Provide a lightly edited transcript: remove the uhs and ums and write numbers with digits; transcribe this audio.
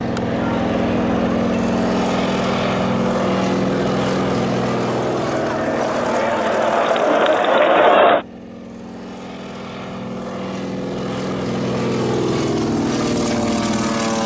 (no speech)